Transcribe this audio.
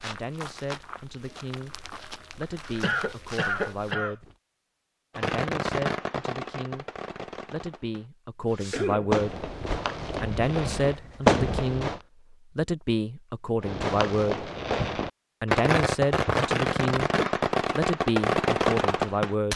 And Daniel said unto the king, Let it be according to thy word. And Daniel said unto the king, Let it be according to thy word. And Daniel said unto the king, Let it be according to thy word. And Daniel said unto the king, Let it be according to thy word.